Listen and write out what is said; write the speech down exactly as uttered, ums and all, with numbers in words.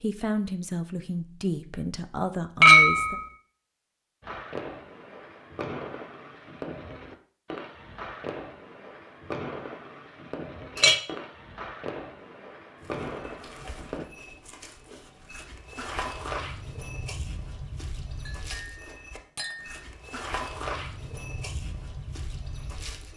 He found himself looking deep into other eyes that...